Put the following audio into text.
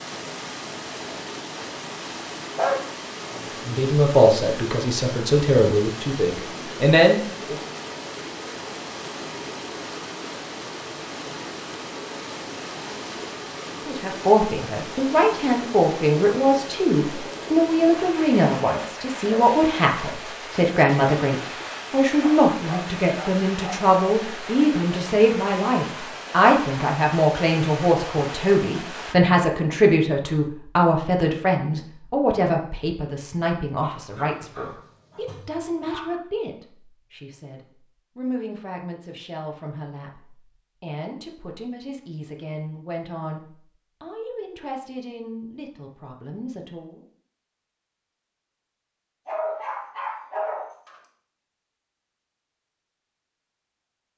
and gave him a false head because he suffered so terribly with toothache. Amen? Her forefinger. The right-hand forefinger it was, too, and the wheel of the wringer once, to see what would happen, said Grandmother Great. I should not like to get them into trouble, even to save my life. I think I have more claim to a horse called Toby than has a contributor to Our Feathered Friends, or whatever paper the sniping officer writes for. It doesn't matter a bit, she said, removing fragments of shell from her lap, and, to put him at his ease again, went on, Are you interested in little problems at all?